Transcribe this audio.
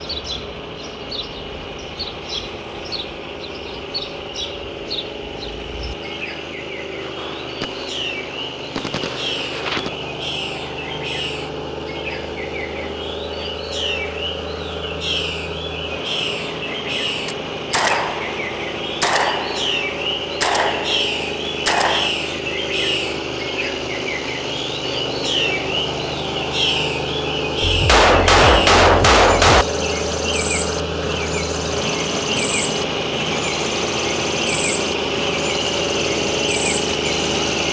(no speech)